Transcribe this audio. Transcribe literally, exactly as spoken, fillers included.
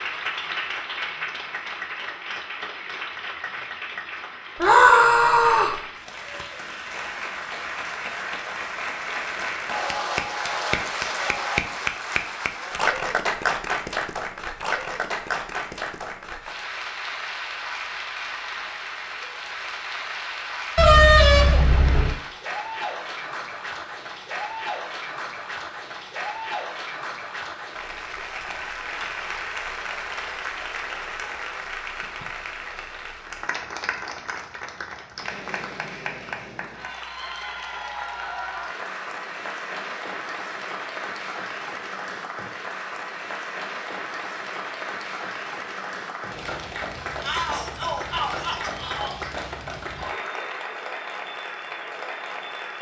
(no speech)